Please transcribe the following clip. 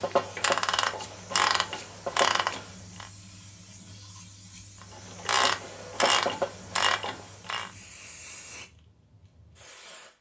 (no speech)